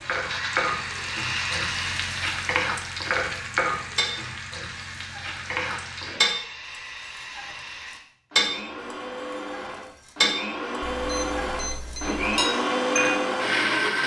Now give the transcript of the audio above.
(no speech)